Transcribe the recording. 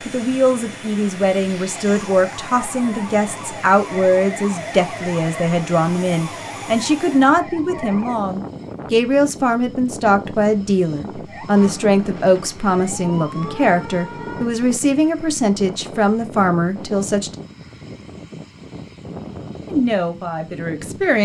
The wheels of Evie's wedding were still at work, tossing the guests outwards as deftly as they had drawn them in, and she could not be with him long. Gabriel's farm had been stocked by a dealer, on the strength of Oak's promising look and character, who was receiving a percentage from the farmer till such... I know by bitter experience